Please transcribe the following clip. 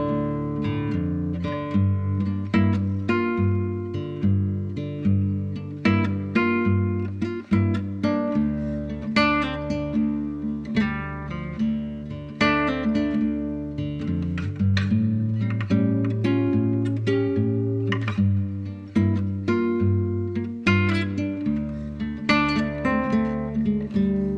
(no speech)